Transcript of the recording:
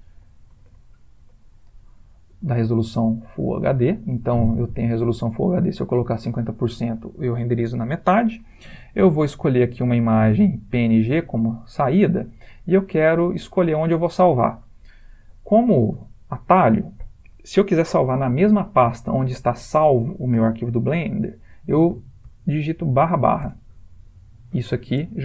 da resolução Full HD. Então eu tenho resolução Full HD, se eu colocar 50% eu renderizo na metade. Eu vou escolher aqui uma imagem PNG como saída e eu quero escolher onde eu vou salvar. Como atalho, se eu quiser salvar na mesma pasta onde está salvo o meu arquivo do Blender, eu digito //. Isso aqui